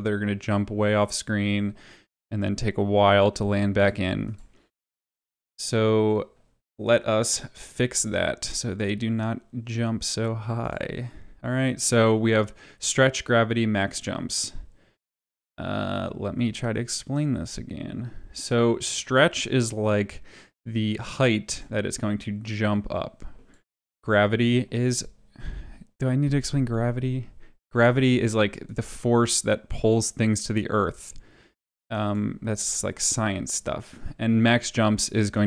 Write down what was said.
They're going to jump way off screen and then take a while to land back in. So let us fix that so they do not jump so high. All right, so we have stretch, gravity, max jumps. Let me try to explain this again. So stretch is like the height that it's going to jump up. Gravity is, do I need to explain gravity? Gravity is like the force that pulls things to the earth. That's like science stuff. And max jumps is going